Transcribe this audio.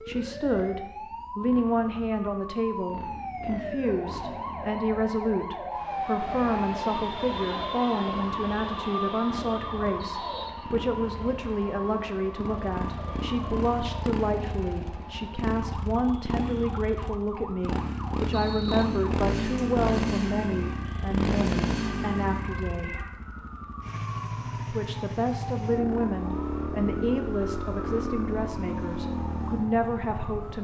She stood, leaning one hand on the table, confused and irresolute, her firm and supple figure falling into an attitude of unsought grace, which it was literally a luxury to look at. She blushed delightfully. She cast one tenderly grateful look at me, which I remembered but too well for many an after-day, which the best of living women and the ablest of existing dressmakers could never have hoped to